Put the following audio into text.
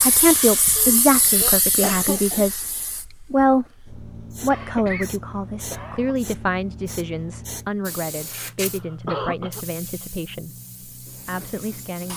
I can't feel exactly perfectly happy because, well, what color would you call this? Clearly defined decisions, unregretted, faded into the brightness of anticipation. Absently scanning